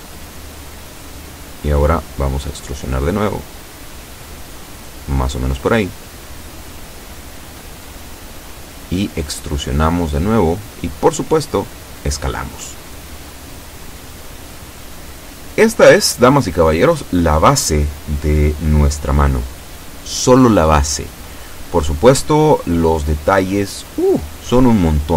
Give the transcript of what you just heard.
Y ahora vamos a extrusionar de nuevo, más o menos por ahí, y extrusionamos de nuevo y por supuesto escalamos. Esta es, damas y caballeros, la base de nuestra mano, solo la base. Por supuesto los detalles son un montón.